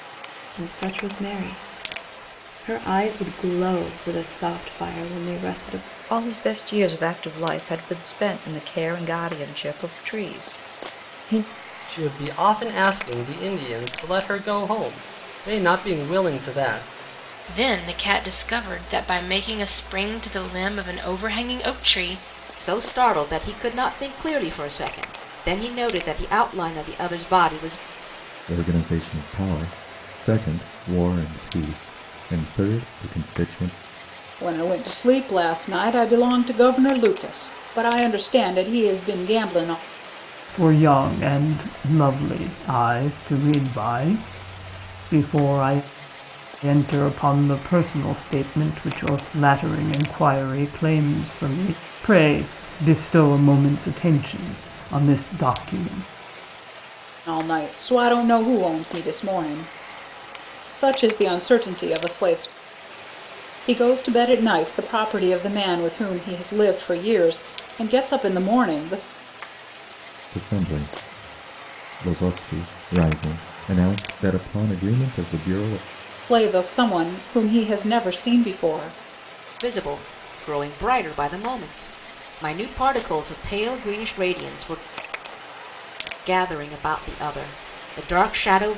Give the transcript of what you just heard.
And such was Mary. Her eyes would glow with a soft fire when they rested. All his best years of active life had been spent in the care and guardianship of trees. She would be often asking the Indians to let her go home, they not being willing to that. Then the cat discovered that by making a spring to the limb of an overhanging oak tree, so startled that he could not think clearly for a second, then he noted that the outline of the other's body was organization of power, second, war and peace, and third, the constituent. When I went to sleep last night, I belonged to Governor Lucas, but I understand that he has been gambling for young and lovely eyes to read by. Before I enter upon the personal statement which your flattering inquiry claims from me, pray bestow a moment's attention on this document. All night, so I don't know who owns me this morning. Such is the uncertainty of a slave's. He goes to bed at night, the property of the man with whom he has lived for years, and gets up in the morning. Assembly. Lozovsky, rising, announced that upon agreement of the Bureau, slave of someone whom he has never seen before. Visible, growing brighter by the moment. Minute particles of pale greenish radiance were gathering about the other. The dark shadow